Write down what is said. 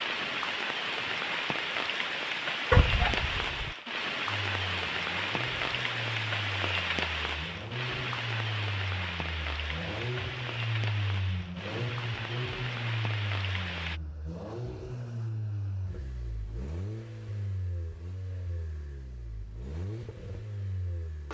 (no speech)